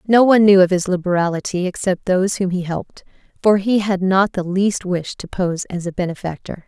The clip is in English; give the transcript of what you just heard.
No one knew of his liberality except those whom he helped, for he had not the least wish to pose as a benefactor.